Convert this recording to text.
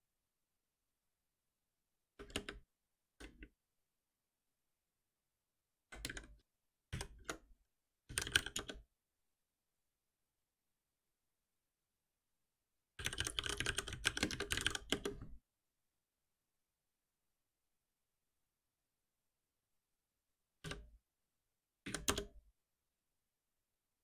(no speech)